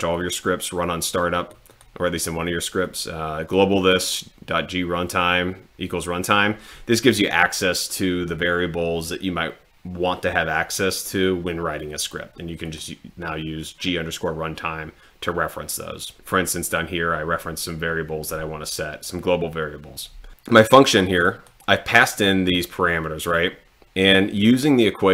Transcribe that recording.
all of your scripts run on startup, or at least in one of your scripts. Global this.g runtime equals runtime. This gives you access to the variables that you might want to have access to when writing a script, and you can just now use g_runtime to reference those. For instance, down here I reference some variables that I want to set, some global variables. My function here, I've passed in these parameters, right? And using the equation